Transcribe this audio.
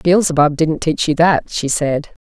"Beelzebub didn't teach you that," she said.